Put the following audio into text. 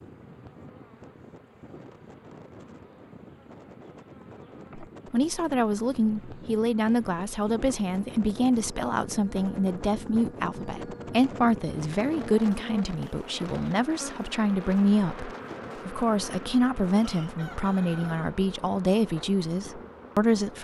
When he saw that I was looking, he laid down the glass, held up his hands, and began to spell out something in the deaf-mute alphabet. Aunt Martha is very good and kind to me, but she will never stop trying to bring me up. Of course, I cannot prevent him from promenading on our beach all day if he chooses. Orders it